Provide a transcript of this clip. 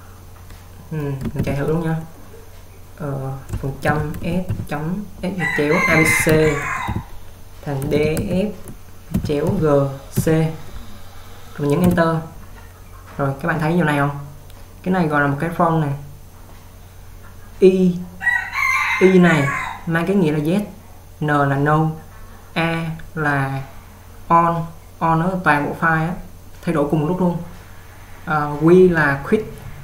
Mình chạy thử luôn nha. Phần trăm s chấm s chéo abc thành df chéo gc, rồi nhấn enter. Rồi các bạn thấy điều này không? Cái này gọi là một cái form này. Y này mang cái nghĩa là yes, n là no, a là on nó toàn bộ file á, thay đổi cùng một lúc luôn. Q là quit,